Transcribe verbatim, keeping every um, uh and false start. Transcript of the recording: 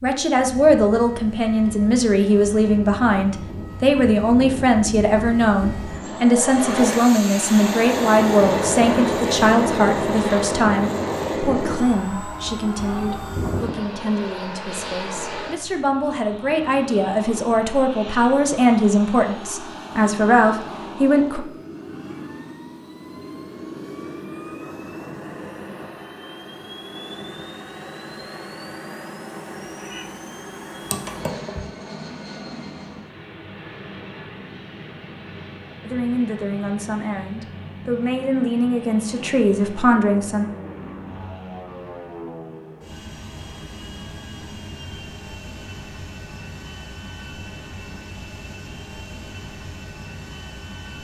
Wretched as were the little companions in misery he was leaving behind, they were the only friends he had ever known, and a sense of his loneliness in the great wide world sank into the child's heart for the first time. "Poor Clem," she continued, looking tenderly into his face. Mister Bumble had a great idea of his oratorical powers and his importance. As for Ralph, he went cr- dithering and dithering on some errand, the maiden leaning against a tree as if pondering some